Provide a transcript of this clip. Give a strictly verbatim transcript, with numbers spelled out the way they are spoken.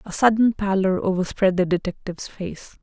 A sudden pallor overspread the detective's face.